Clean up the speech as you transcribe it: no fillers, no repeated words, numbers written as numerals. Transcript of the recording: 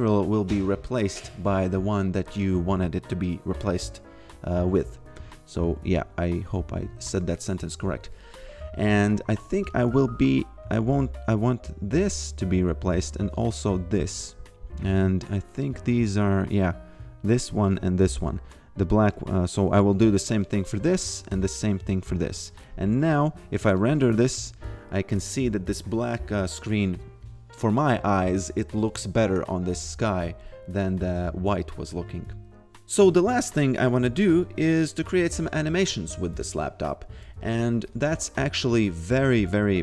will be replaced by the one that you wanted it to be replaced with. So yeah, I hope I said that sentence correct. And I think I want this to be replaced, and also this. And I think these are, yeah, this one and this one, the black. So I will do the same thing for this and the same thing for this. And now if I render this, I can see that this black screen, for my eyes, it looks better on this sky than the white was looking. So the last thing I want to do is to create some animations with this laptop, and that's actually very